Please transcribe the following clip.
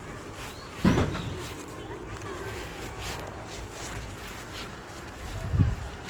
(no speech)